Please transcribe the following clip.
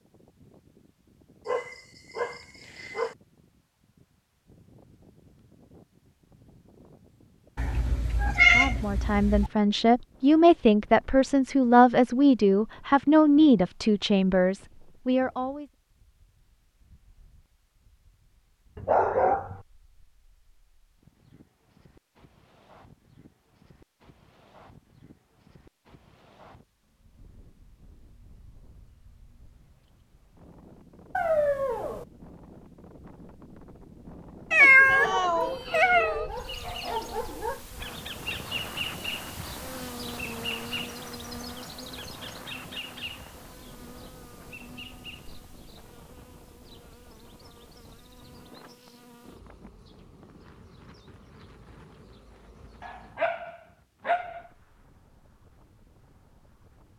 Have more time than friendship. You may think that persons who love as we do have no need of 2 chambers. We are always